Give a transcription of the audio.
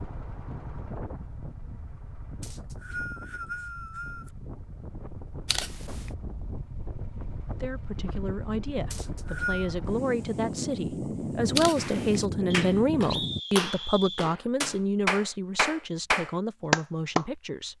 Their particular idea. The play is a glory to that city, as well as to Hazleton and Ben Remo. The public documents and university researches take on the form of motion pictures.